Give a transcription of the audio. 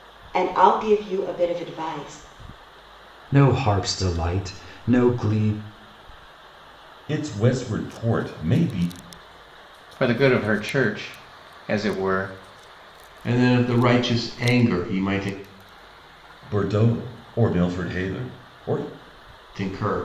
and I'll give you a bit of advice. No harp's delight, no glee. Its westward port may be for the good of her church, as it were. And then of the righteous anger he might Bordeaux, or Milford Haven, or concur.